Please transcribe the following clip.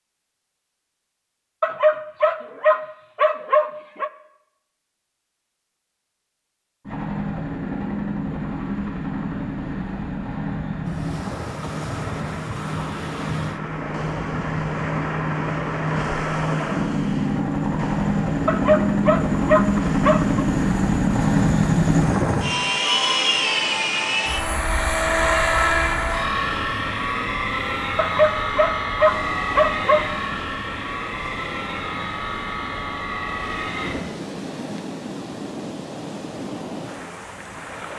(no speech)